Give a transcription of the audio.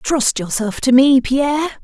Trust yourself to me, Pierre.